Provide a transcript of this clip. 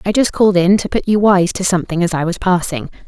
I just called in to put you wise to something as I was passing.